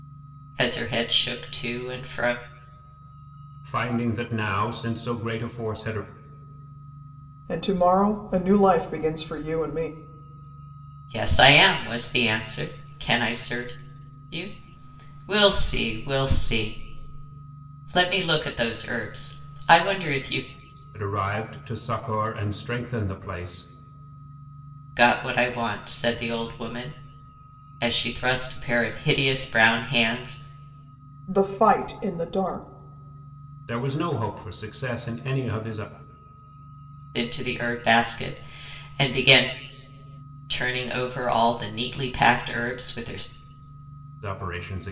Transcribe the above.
as her head shook to and fro. Finding that now, since so great a force had... And tomorrow, a new life begins for you and me. Yes, I am, was the answer. Can I serve you? We'll see, we'll see. Let me look at those herbs. I wonder if you... had arrived to succor and strengthen the place. Got what I want, said the old woman, as she thrust a pair of hideous brown hands. The fight in the dark. There was no hope for success in any of his... into the herb basket, and began turning over all the neatly packed herbs with their operations